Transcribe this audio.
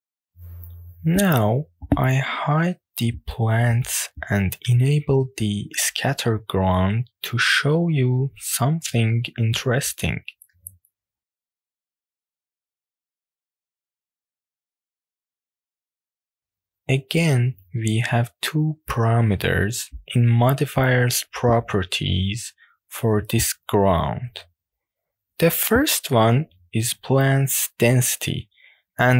Now I hide the plants and enable the scatter ground to show you something interesting. Again, we have two parameters in modifiers properties for this ground. The first one is plant's density, and